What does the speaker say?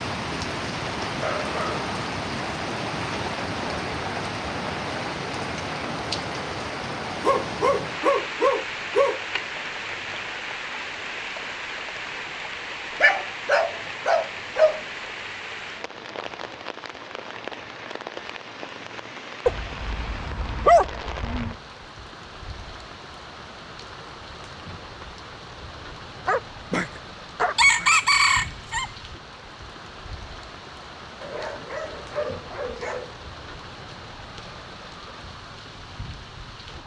(no speech)